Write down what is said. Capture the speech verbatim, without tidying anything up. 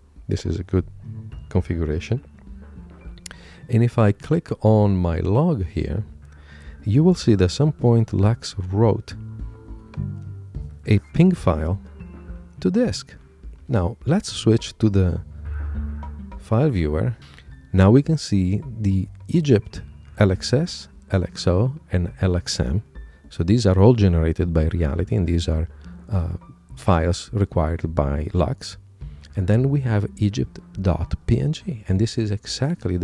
This is a good configuration. And if I click on my log here, you will see that at some point Lux wrote a ping file to disk. Now let's switch to the file viewer. Now we can see the Egypt L X S, L X O, and L X M. So these are all generated by Reality, and these are uh, files required by Lux. And then we have Egypt dot P N G, and this is exactly the